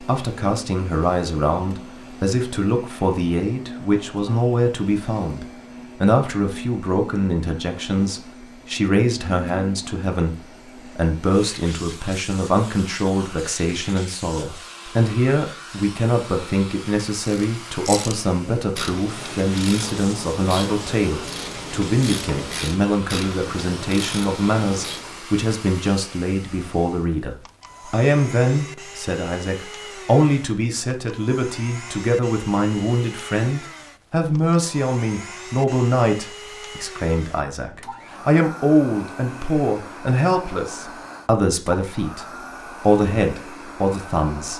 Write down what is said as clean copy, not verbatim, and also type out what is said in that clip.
After casting her eyes around, as if to look for the aid which was nowhere to be found, and after a few broken interjections, she raised her hands to heaven, and burst into a passion of uncontrolled vexation and sorrow. And here we cannot but think it necessary to offer some better proof than the incidents of an idle tale, to vindicate the melancholy representation of manners which has been just laid before the reader. "I am then," said Isaac, "only to be set at liberty together with mine wounded friend?" "Have mercy on me, noble knight," exclaimed Isaac. "I am old and poor and helpless." Others by the feet, or the head, or the thumbs.